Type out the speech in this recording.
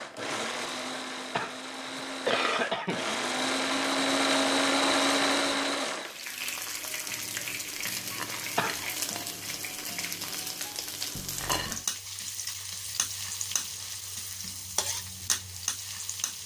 (no speech)